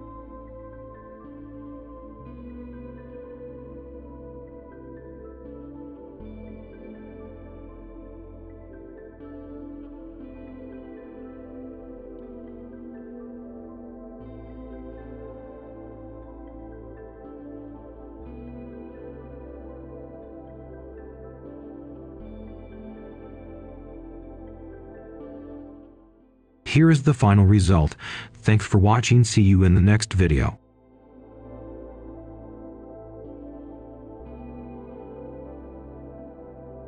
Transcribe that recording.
Here is the final result. Thanks for watching. See you in the next video.